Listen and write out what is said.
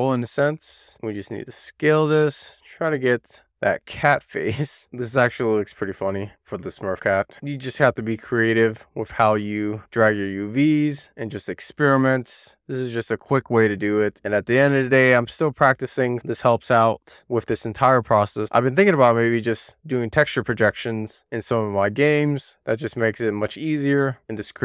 in a sense. We just need to scale this, try to get that cat face. This actually looks pretty funny for the Smurf cat. You just have to be creative with how you drag your UVs and just experiment. This is just a quick way to do it. And at the end of the day, I'm still practicing. This helps out with this entire process. I've been thinking about maybe just doing texture projections in some of my games. That just makes it much easier in this